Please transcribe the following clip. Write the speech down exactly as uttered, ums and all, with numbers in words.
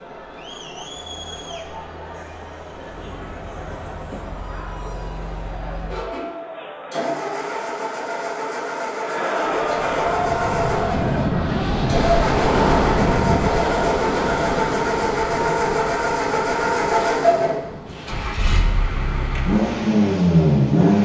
(no speech)